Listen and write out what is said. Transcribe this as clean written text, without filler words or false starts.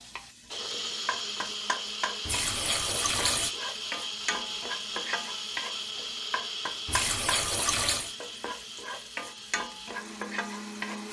(no speech)